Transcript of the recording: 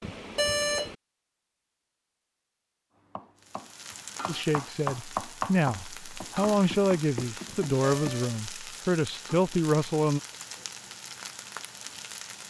The sheikh said, "Now, how long shall I give you?" The door of his room heard a stealthy rustle on